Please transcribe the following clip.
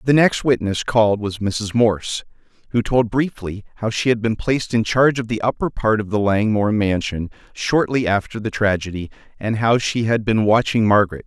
The next witness called was Mrs. Morse, who told briefly how she had been placed in charge of the upper part of the Langmore mansion shortly after the tragedy and how she had been watching Margaret,